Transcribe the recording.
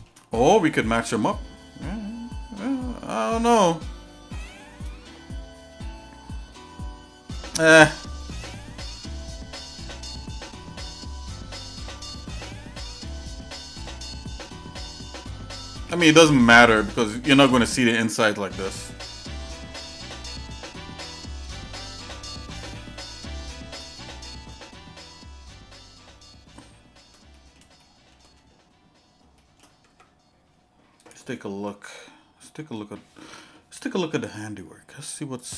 Or we could match them up. I don't know. I mean, it doesn't matter because you're not going to see the inside like this. Let's take a look. Let's take a look at the handiwork. Let's see what's